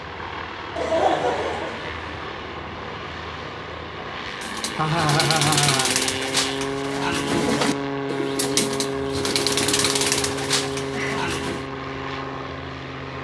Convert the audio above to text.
(no speech)